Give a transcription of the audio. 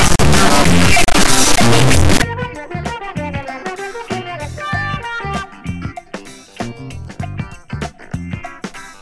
(no speech)